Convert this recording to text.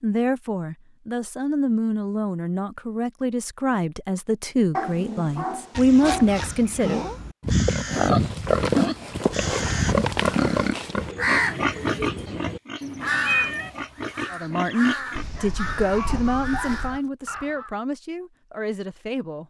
Therefore, the sun and the moon alone are not correctly described as the two great lights. We must next consider Father Martin, did you go to the mountains and find what the spirit promised you? Or is it a fable?